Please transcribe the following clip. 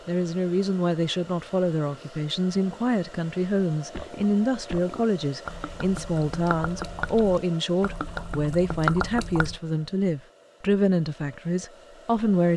There is no reason why they should not follow their occupations in quiet country homes, in industrial colleges, in small towns, or, in short, where they find it happiest for them to live. Driven into factories, often where